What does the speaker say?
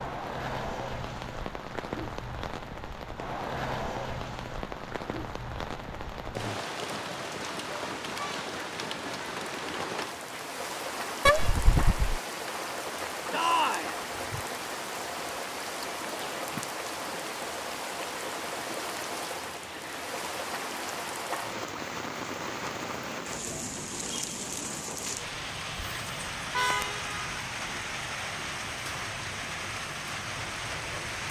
(no speech)